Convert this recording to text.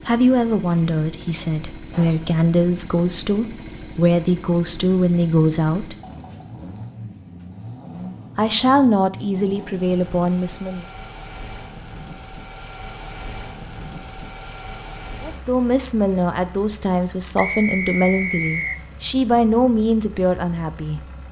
"Have you ever wondered," he said, "where candles goes to? Where they goes to when they goes out?" "I shall not easily prevail upon Miss Min. What though Miss Milner at those times was softened into melancholy, she by no means appeared unhappy.